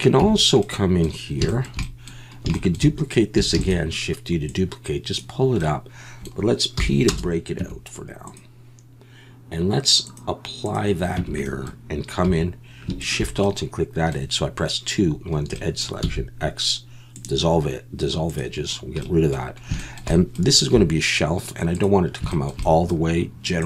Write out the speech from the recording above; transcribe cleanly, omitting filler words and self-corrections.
can also come in here, and we can duplicate this again, Shift D to duplicate, just pull it up, but let's P to break it out for now. And let's apply that mirror and come in, Shift Alt and click that edge. So I press 2, went to edge selection, X, dissolve edges, we'll get rid of that. And this is going to be a shelf, and I don't want it to come out all the way.